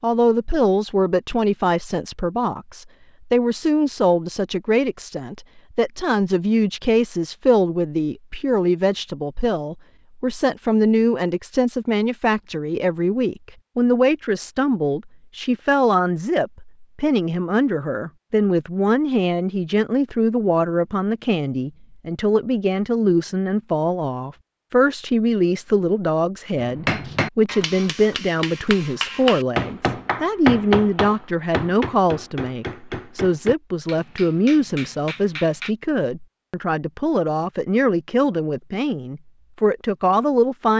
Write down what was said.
Although the pills were but 25 cents per box, they were soon sold to such a great extent that tons of huge cases filled with the "purely vegetable pill" were sent from the new and extensive manufactory every week. When the waitress stumbled, she fell on Zip, pinning him under her. Then with one hand he gently threw the water upon the candy until it began to loosen and fall off. First he released the little dog's head, which had been bent down between his forelegs. That evening the doctor had no calls to make, so Zip was left to amuse himself as best he could. When he tried to pull it off, it nearly killed him with pain, for it took all the little fine